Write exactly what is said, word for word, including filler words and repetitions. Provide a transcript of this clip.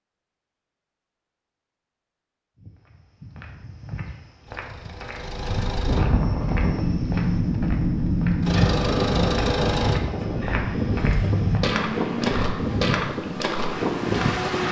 (no speech)